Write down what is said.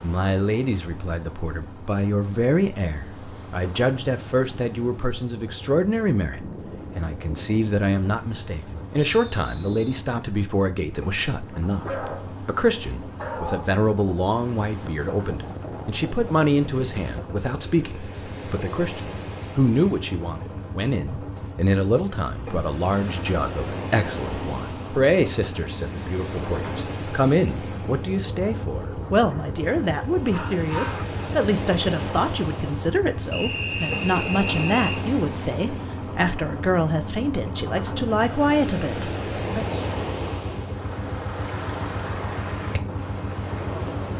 "My ladies," replied the porter, "by your very air, I judged at first that you were persons of extraordinary merit, and I conceive that I am not mistaken." In a short time the ladies stopped before a gate that was shut, and knocked. A Christian, with a venerable long white beard, opened, and she put money into his hand without speaking; but the Christian, who knew what she wanted, went in, and in a little time brought a large jug of excellent wine. "Pray, sisters," said the beautiful portress, "come in. What do you stay for?" "Well, my dear, that would be serious. At least I should have thought you would consider it so. There's not much in that, you would say. After a girl has fainted, she likes to lie quiet a bit.